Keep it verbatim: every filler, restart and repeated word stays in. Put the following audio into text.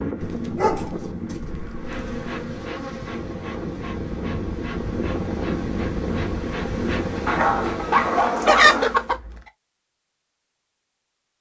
(no speech)